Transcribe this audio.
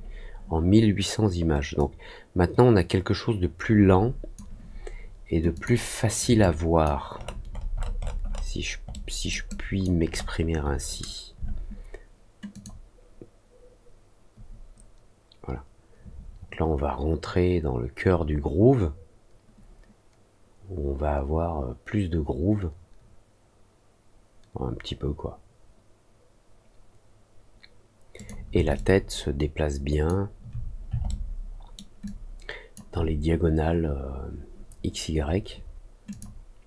en 1800 images. Donc maintenant on a quelque chose de plus lent et de plus facile à voir, si je puis m'exprimer ainsi. Voilà. Donc là on va rentrer dans le cœur du groove, où on va avoir plus de groove, un petit peu quoi. Et la tête se déplace bien dans les diagonales XY.